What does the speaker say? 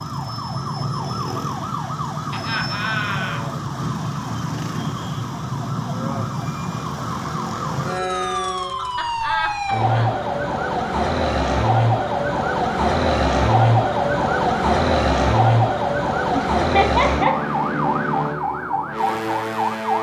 (no speech)